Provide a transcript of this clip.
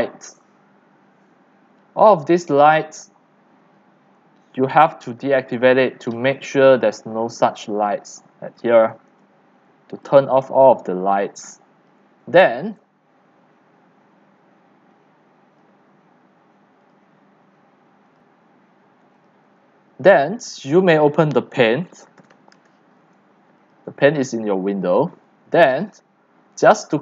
All of these lights, you have to deactivate it to make sure there's no such lights at here, to turn off all of the lights. Then you may open the paint. The paint is in your window. Then just to